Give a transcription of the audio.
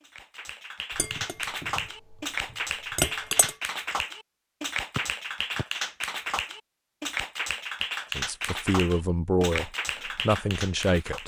It's the fear of embroil. Nothing can shake it.